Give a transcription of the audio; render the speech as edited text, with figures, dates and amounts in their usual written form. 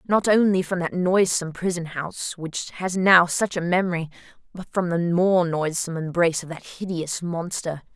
not only from that noisome prison house, which has now such a memory, but from the more noisome embrace of that hideous monster.